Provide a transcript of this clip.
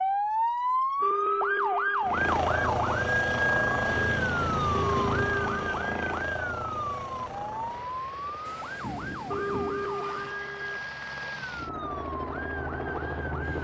(no speech)